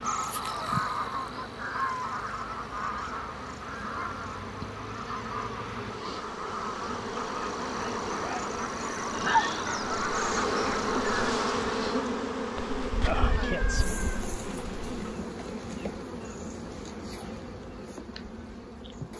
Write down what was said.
(no speech)